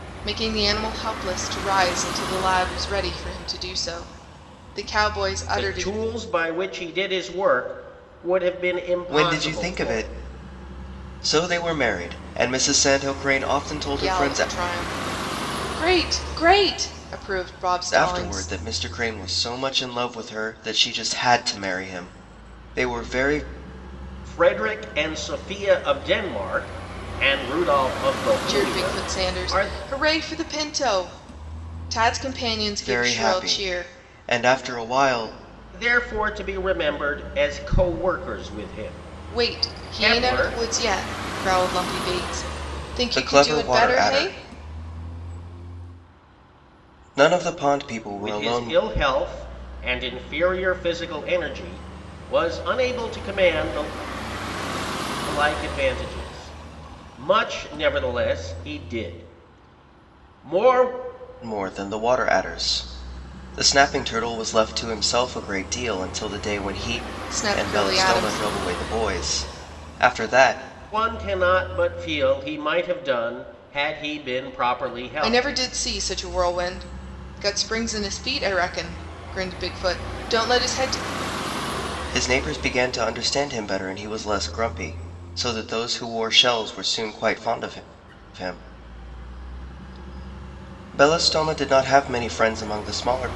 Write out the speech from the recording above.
making the animal helpless to rise until the lad was ready for him to do so. The cowboys uttered the tools by which he did his work would have been impossible. When did you think of it? So they were married, and Mrs. Sandhill Crane often told her friends at triumph. Great, great, approved Bob Stallings. Afterward, that Mr. Crane was so much in love with her that she just had to marry him. They were very... Frederick and Sophia of Denmark and Rudolph of Bohemia cheered Bigfoot Sanders. Hooray for the Pinto! Tad's companions gave a shrill cheer. And after a while... Therefore to be remembered as co-workers with him. Wait, he ain't out of the woods yet, growled Lumpy Bates. Think you can do it better, hey? None of the pond people were alone. With his ill health and inferior physical energy, was unable to command the like advantages. Much, nevertheless, he did. More than the water adders. The snapping turtle was left to himself a great deal until the day when he and Belladonna drove away the boys. After that, one cannot but feel he might have done had he been properly helped. I never did see such a whirlwind. Got springs in his feet, I reckon, grinned Bigfoot. Don't let his head... His neighbors began to understand him better and he was less grumpy, so that those who wore shells were soon quite fond of him. Belladonna did not have many friends among the smaller